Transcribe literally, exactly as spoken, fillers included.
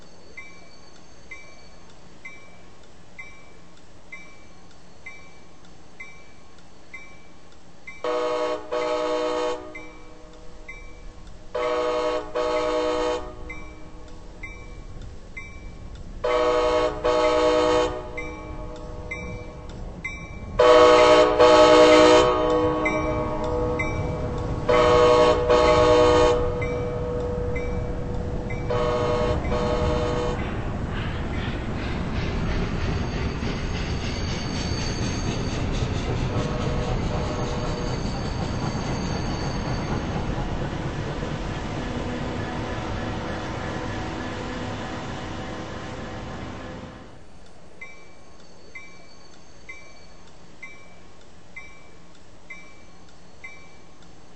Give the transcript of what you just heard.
(no speech)